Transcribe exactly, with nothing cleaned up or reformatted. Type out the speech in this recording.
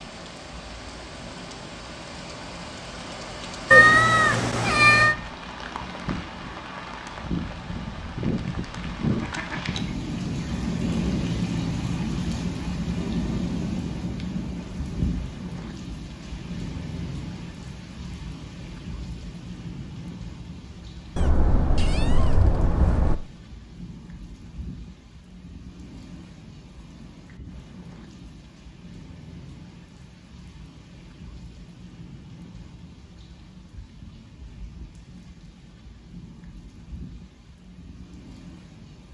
(no speech)